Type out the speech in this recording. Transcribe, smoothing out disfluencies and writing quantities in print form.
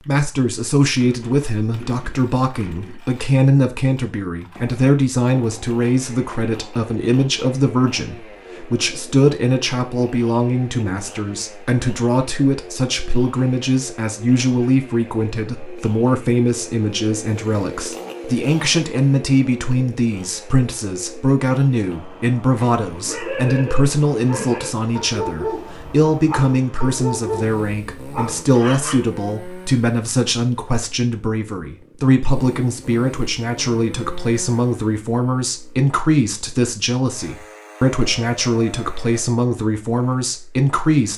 Masters associated with him Dr. Bocking, the Canon of Canterbury, and their design was to raise the credit of an image of the Virgin, which stood in a chapel belonging to Masters, and to draw to it such pilgrimages as usually frequented the more famous images and relics. The ancient enmity between these princes broke out anew in bravadoes and in personal insults on each other, ill-becoming persons of their rank, and still less suitable to men of such unquestioned bravery. The republican spirit which naturally took place among the reformers increased this jealousy.